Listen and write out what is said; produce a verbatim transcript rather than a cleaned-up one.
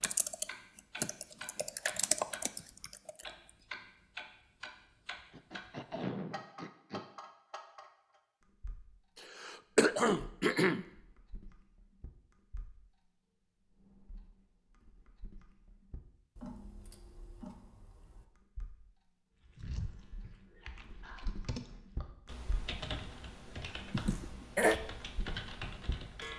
(no speech)